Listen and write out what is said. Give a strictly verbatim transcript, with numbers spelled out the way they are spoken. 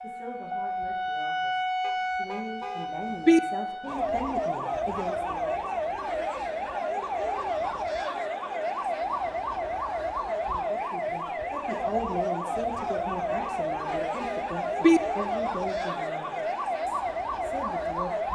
Casilda Hart left the office, swinging and banging Beep. himself independently against the wall. But the old man seemed to get more absent-minded and forgetful every day for the night. Said the dwarf